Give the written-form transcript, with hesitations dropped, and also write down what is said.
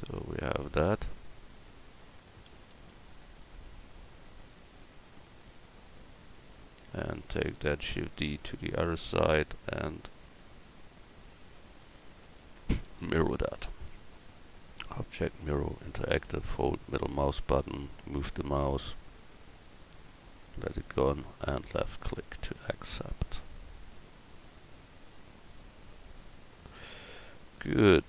So we have that. And take that Shift D to the other side and mirror that. Object mirror, interactive, hold middle mouse button, move the mouse, let it go on, and left click to accept. Good.